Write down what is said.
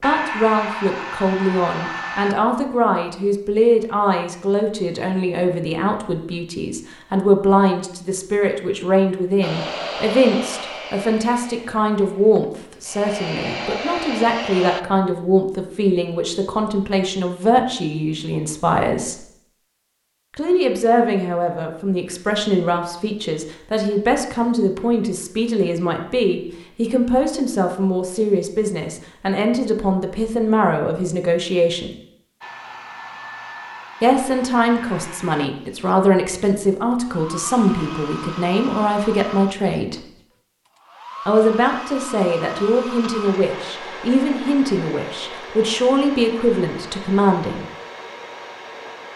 But Ralph looked coldly on, and Arthur Gride, whose bleared eyes gloated only over the outward beauties, and were blind to the spirit which reigned within, evinced a fantastic kind of warmth, certainly, but not exactly that kind of warmth of feeling which the contemplation of virtue usually inspires. Clearly observing, however, from the expression in Ralph's features that he had best come to the point as speedily as might be, he composed himself for more serious business, and entered upon the pith and marrow of his negotiation. Yes, and time costs money. It's rather an expensive article to some people we could name, or I forget my trade. I was about to say that your hinting a wish, even hinting a wish, would surely be equivalent to commanding.